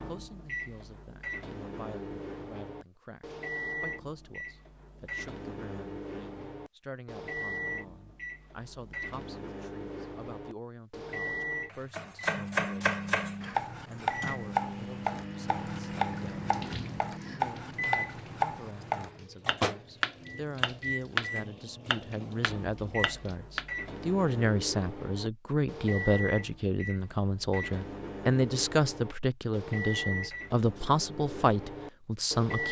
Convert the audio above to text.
close on the heels of that came a violent, rattling crash, quite close to us, that shook the ground, and, starting out upon the lawn, I saw the tops of the trees about the Oriental College burst into smoke away behind, and the power of military science stand out. Sure, I had proper estimations of the troops. Their idea was that a dispute had risen at the Horse Guards. The ordinary sapper is a great deal better educated than the common soldier, and they discussed the particular conditions of the possible fight with some